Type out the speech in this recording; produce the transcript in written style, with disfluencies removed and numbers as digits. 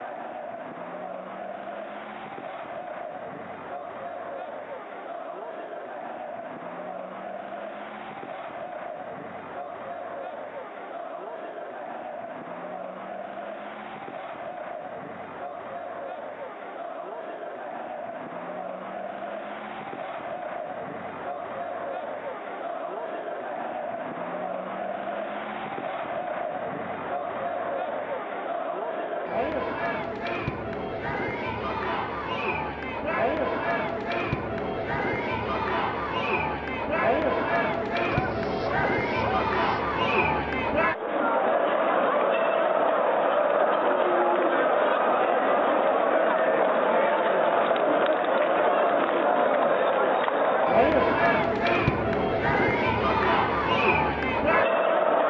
(no speech)